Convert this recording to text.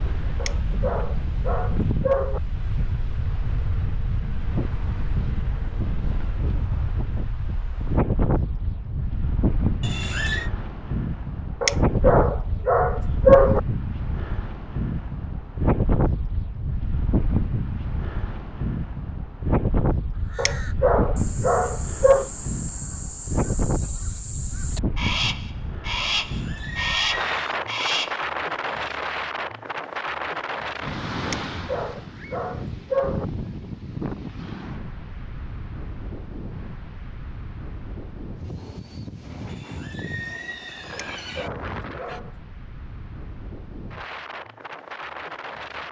(no speech)